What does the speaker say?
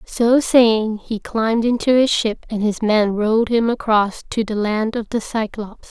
So saying, he climbed into his ship, and his men rowed him across to the land of the Cyclops.